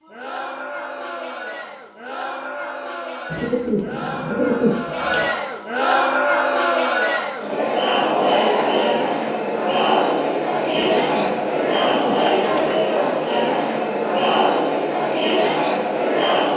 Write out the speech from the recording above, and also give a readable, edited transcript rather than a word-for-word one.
(no speech)